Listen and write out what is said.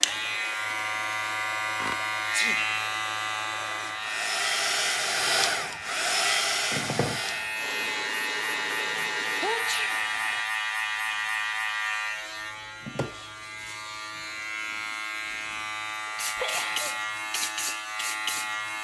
(no speech)